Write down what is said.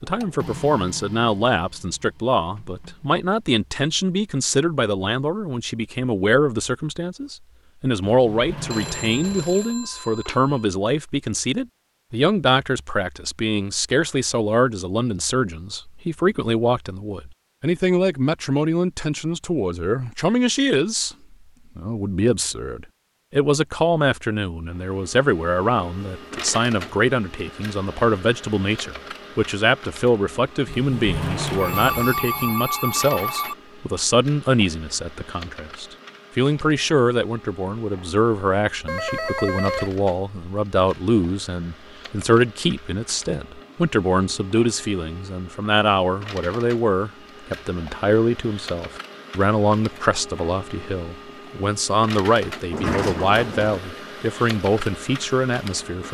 The time for performance had now lapsed in strict law, but might not the intention be considered by the landlord when she became aware of the circumstances, and his moral right to retain the holdings for the term of his life be conceded? The young doctor's practice being scarcely so large as a London surgeon's, he frequently walked in the wood. Anything like matrimonial intentions towards her, charming as she is, would be absurd. It was a calm afternoon, and there was everywhere around that sign of great undertakings on the part of vegetable nature, which is apt to fill reflective human beings who are not undertaking much themselves with a sudden uneasiness at the contrast. Feeling pretty sure that Winterbourne would observe her action, she quickly went up to the wall and rubbed out lose and inserted keep in its stead. Winterbourne subdued his feelings, and from that hour, whatever they were, kept them entirely to himself. He ran along the crest of a lofty hill, whence on the right they beheld a wide valley, differing both in feature and atmosphere from